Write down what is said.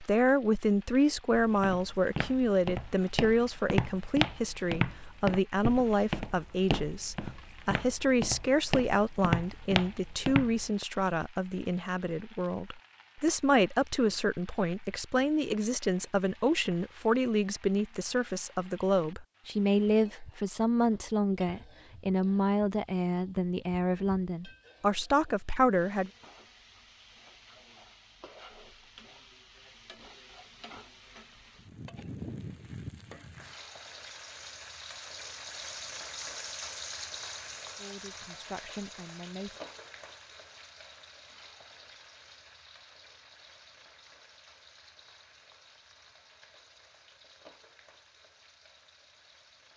There, within 3 square miles, were accumulated the materials for a complete history of the animal life of ages, a history scarcely outlined in the 2 recent strata of the inhabited world. This might, up to a certain point, explain the existence of an ocean 40 leagues beneath the surface of the globe. She may live for some months longer in a milder air than the air of London. Our stock of powder had construction and most